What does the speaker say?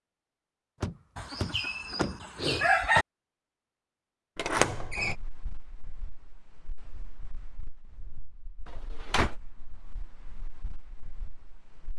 (no speech)